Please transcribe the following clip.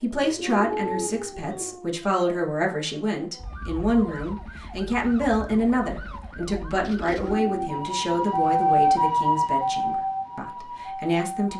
He placed Trot and her 6 pets, which followed her wherever she went, in one room, and Cap'n Bill in another, and took Button-Bright away with him to show the boy the way to the king's bedchamber, and asked them to